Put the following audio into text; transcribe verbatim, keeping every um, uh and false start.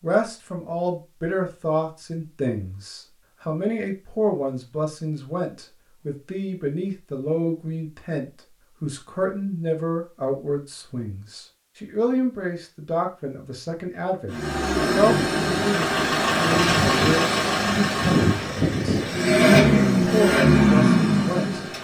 Rest from all bitter thoughts and things. How many a poor one's blessings went with thee beneath the low green tent, whose curtain never outward swings. She early embraced the doctrine of the second advent, and felt the